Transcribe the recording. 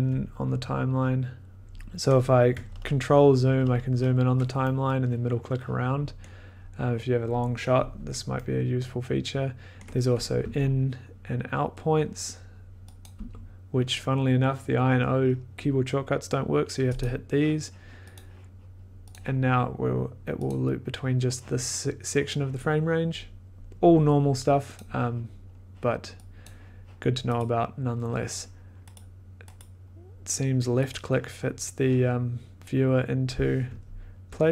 on the timeline. So if I control zoom, I can zoom in on the timeline and then middle click around. If you have a long shot, this might be a useful feature. There's also in and out points, which funnily enough the I and O keyboard shortcuts don't work, so you have to hit these. And now it will loop between just this section of the frame range. All normal stuff, but good to know about nonetheless. It seems left click fits the viewer into